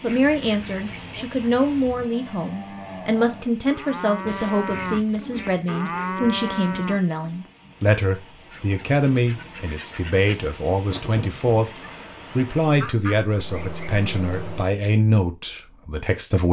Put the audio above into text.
But Mary answered she could no more leave home, and must content herself with the hope of seeing Mrs. Redmain when she came to Durnmelling. Later, the Academy, in its debate of August 24th, replied to the address of its pensioner by a note, the text of